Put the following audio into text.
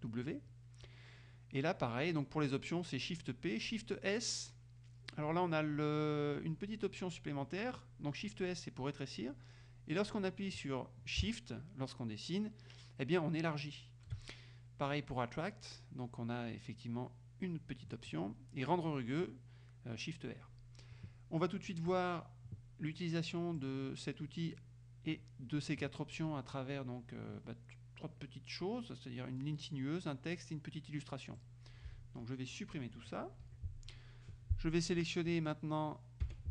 W. Et là, pareil, donc pour les options, c'est Shift P, Shift S. Alors là, on a une petite option supplémentaire. Donc Shift S, c'est pour rétrécir. Et lorsqu'on appuie sur Shift, lorsqu'on dessine, eh bien, on élargit. Pareil pour Attract. Donc on a effectivement une petite option. Et rendre rugueux, Shift R. On va tout de suite voir l'utilisation de cet outil et de ces 4 options à travers donc, 3 petites choses, c'est-à-dire une ligne sinueuse, un texte et une petite illustration. Donc je vais supprimer tout ça. Je vais sélectionner maintenant